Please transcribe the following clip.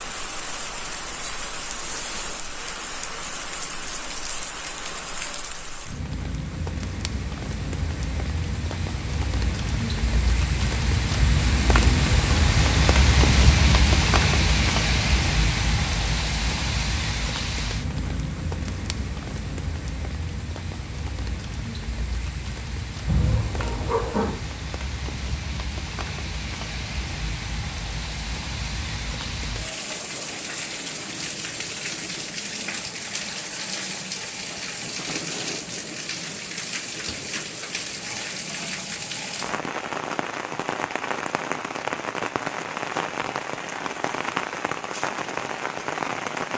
(no speech)